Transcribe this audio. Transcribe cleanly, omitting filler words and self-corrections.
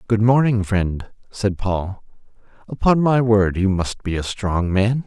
"Good morning, friend," said Paul. "Upon my word, you must be a strong man."